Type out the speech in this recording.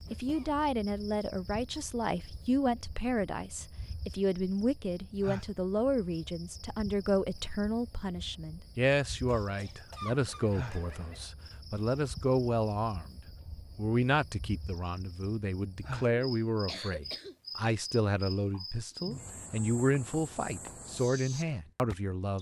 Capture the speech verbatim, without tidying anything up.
If you died and had led a righteous life, you went to paradise. If you had been wicked, you went to the lower regions to undergo eternal punishment. Yes, you are right. Let us go, Porthos, but let us go well armed. Were we not to keep the rendezvous, they would declare we were afraid. I still had a loaded pistol, and you were in full fight, sword in hand. Out of your love